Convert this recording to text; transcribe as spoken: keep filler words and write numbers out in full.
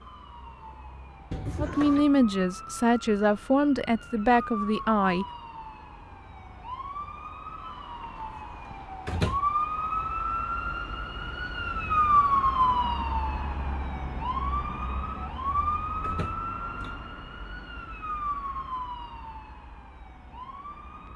Fucking images such as are formed at the back of the eye.